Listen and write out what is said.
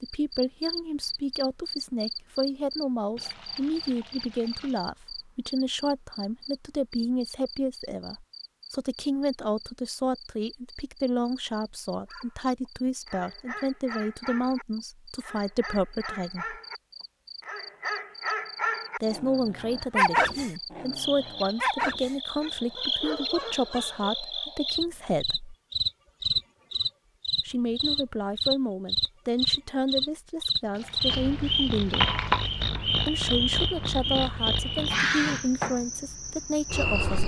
The people, hearing him speak out of his neck, for he had no mouth, immediately began to laugh, which in a short time led to their being as happy as ever. So the king went out to the sword tree and picked a long sharp sword and tied it to his belt and went away to the mountains to fight the purple dragon. There is no one greater than the king, and so at once there began a conflict between the woodchopper's heart and the king's head. She made no reply for a moment. Then she turned a listless glance to the rain-beaten window. I'm sure we should not shut our hearts against the healing influences that nature offers